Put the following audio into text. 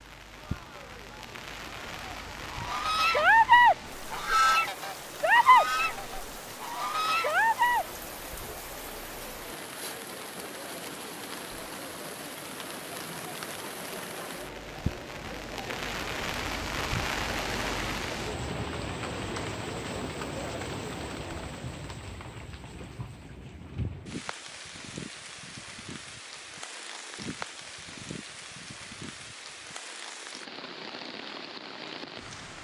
(no speech)